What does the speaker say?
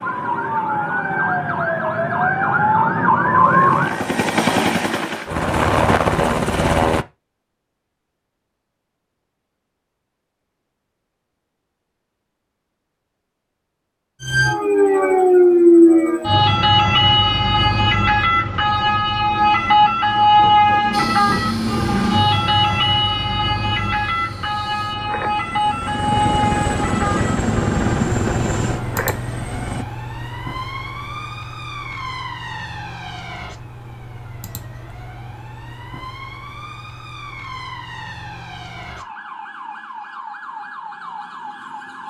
(no speech)